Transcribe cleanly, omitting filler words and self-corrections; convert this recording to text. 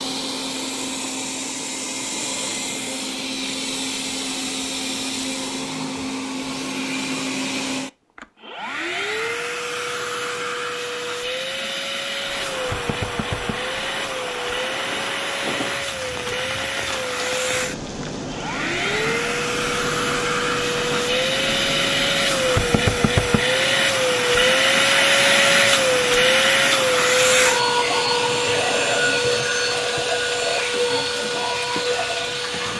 (no speech)